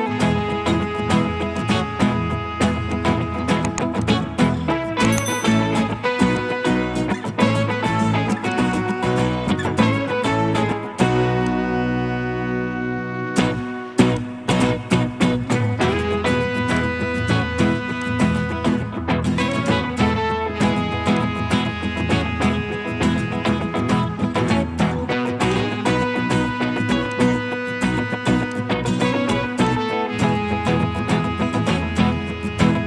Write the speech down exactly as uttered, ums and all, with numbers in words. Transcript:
(no speech)